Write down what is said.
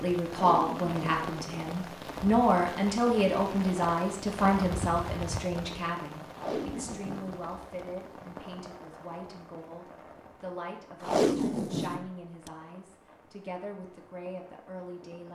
recall what had happened to him, nor until he had opened his eyes to find himself in a strange cabin, extremely well fitted and painted with white and gold, the light of a lantern shining in his eyes, together with the gray of the early daylight